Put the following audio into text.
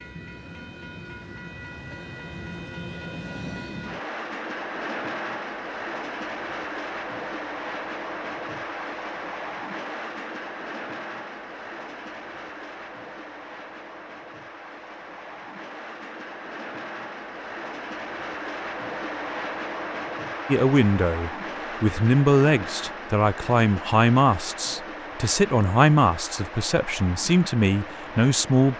A window, with nimble legs that I climb high masts. To sit on high masts of perception seemed to me no small